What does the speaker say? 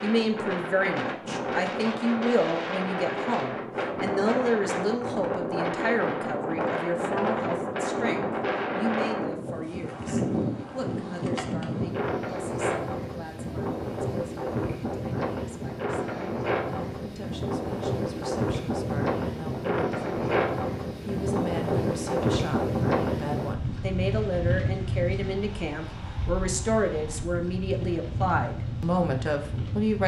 You may improve very much. I think you will when you get home, and though there is little hope of the entire recovery of your former health and strength, you may live for years. Look, Mother's darling, Elsie said with a glad smile as Elsie walked into the office by her side. Duchess Mitchell's reception sparked and helped. He was a man who had received a shock, a bad one. They made a litter and carried him into camp, where restoratives were immediately applied. A moment of, what do you write?